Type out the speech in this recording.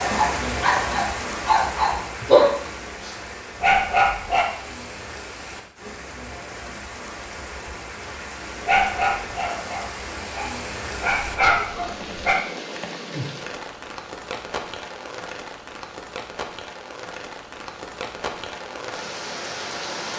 (no speech)